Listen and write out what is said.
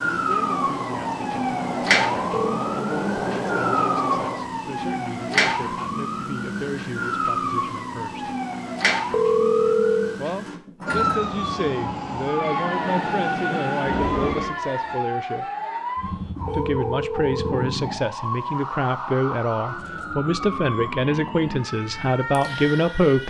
Very dubious proposition at first. Well, just as you say, I wanted my friend to know I could build a successful airship. I took Gibbon much praise for his success in making the craft go at all, but Mr. Fenwick and his acquaintances had about given up hope